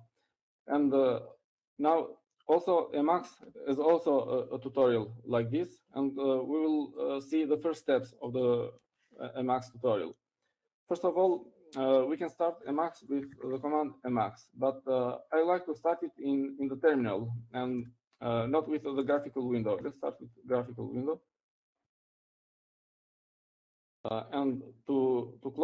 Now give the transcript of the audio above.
And now also Emacs is also a tutorial like this, and we will see the first steps of the Emacs tutorial. First of all, we can start Emacs with the command Emacs, but I like to start it in the terminal and not with the graphical window. Let's start with graphical window. And to close